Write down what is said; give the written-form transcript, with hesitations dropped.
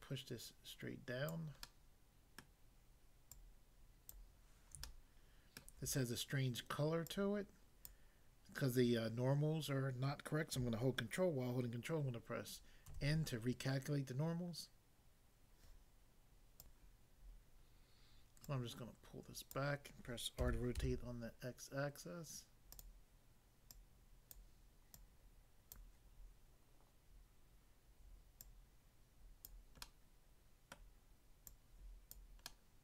push this straight down. This has a strange color to it because the normals are not correct. So I'm going to hold Control. While holding Control, I'm going to press N to recalculate the normals. I'm just going to pull this back and press R to rotate on the X-axis.